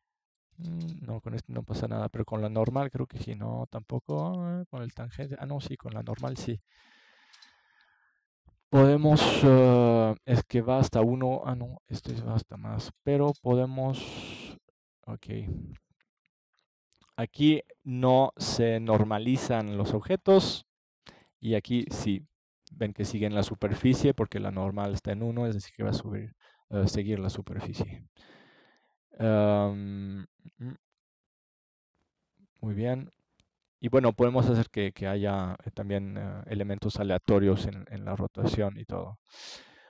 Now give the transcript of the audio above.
No, con este no pasa nada, pero con la normal creo que sí, no, tampoco. Con el tangente, no, sí, con la normal sí. Podemos, es que va hasta 1, no, este va hasta más, pero podemos, ok. Aquí no se normalizan los objetos y aquí sí, ven que siguen la superficie porque la normal está en 1, es decir que va a seguir la superficie. Muy bien. Y bueno, podemos hacer que haya también elementos aleatorios en la rotación y todo.